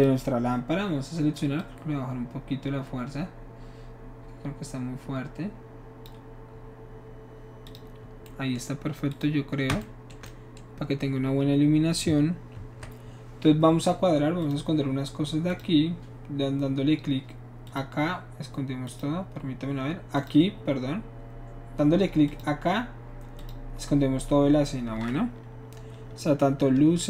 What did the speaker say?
De nuestra lámpara vamos a seleccionar, voy a bajar un poquito la fuerza, creo que está muy fuerte. Ahí está perfecto, yo creo, para que tenga una buena iluminación. Entonces vamos a cuadrar, vamos a esconder unas cosas de aquí, dándole clic acá, escondemos todo, permítanme ver, aquí, perdón, dándole clic acá, escondemos todo de la escena. Bueno, o sea, tanto luces